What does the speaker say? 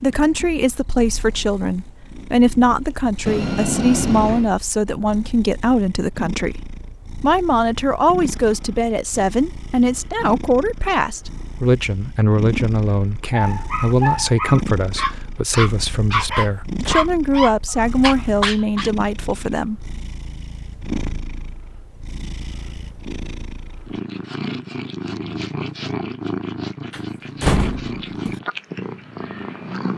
The country is the place for children, and if not the country, a city small enough so that one can get out into the country. My monitor always goes to bed at 7, and it's now 1:15. Religion, and religion alone, can, I will not say comfort us, but save us from despair. The children grew up, Sagamore Hill remained delightful for them.